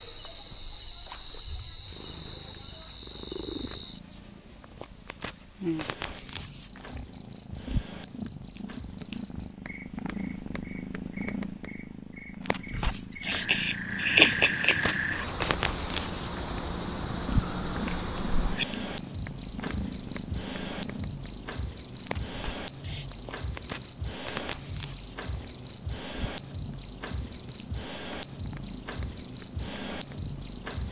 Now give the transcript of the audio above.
(no speech)